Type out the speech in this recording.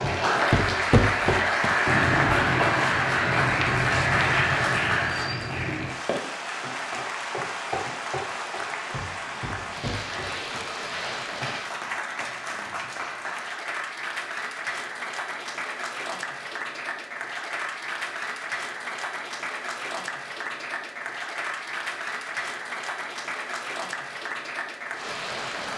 (no speech)